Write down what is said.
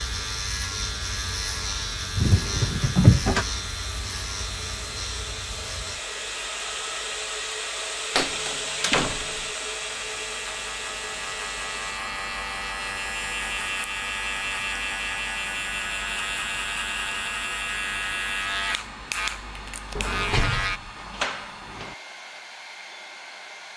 (no speech)